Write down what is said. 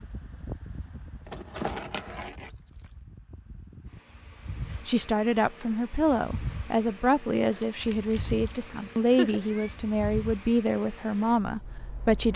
She started up from her pillow, as abruptly as if she had received a sign. The lady he was to marry would be there with her mamma, but she